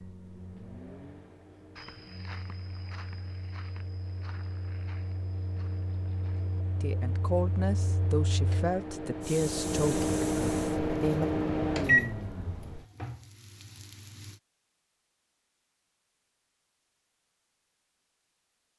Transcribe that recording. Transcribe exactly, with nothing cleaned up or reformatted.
And coldness, though she felt the tears choking her.